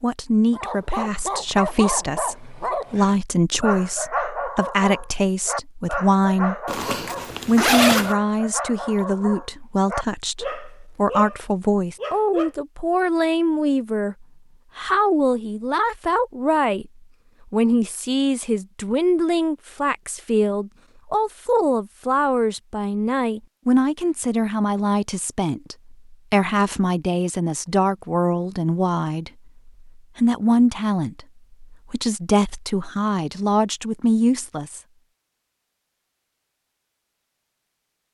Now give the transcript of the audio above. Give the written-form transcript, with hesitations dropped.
What neat repast shall feast us, light and choice, of Attic taste with wine, whence we may rise to hear the lute well touched, or artful voice. Oh, the poor lame weaver! How will he laugh outright when he sees his dwindling flax field all full of flowers by night? When I consider how my light is spent, ere half my days in this dark world and wide, and that one talent, which is death to hide, lodged with me useless,